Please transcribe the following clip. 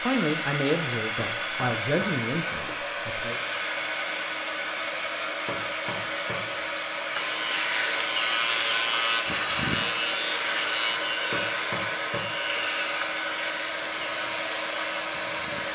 Finally, I may observe that, while judging the incense,